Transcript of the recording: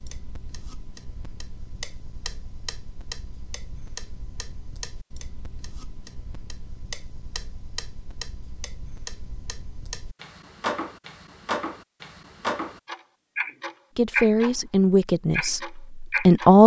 Fairies and wickedness, and all